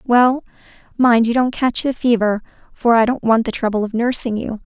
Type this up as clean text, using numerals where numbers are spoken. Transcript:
Well, mind you don't catch the fever, for I don't want the trouble of nursing you.